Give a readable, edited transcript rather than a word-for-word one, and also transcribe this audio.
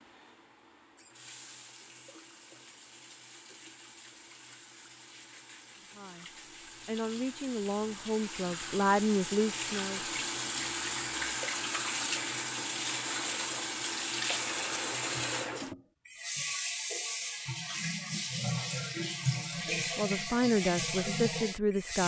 And on reaching the long home slope, laden with loose snow, while the finer dust was sifted through the sky.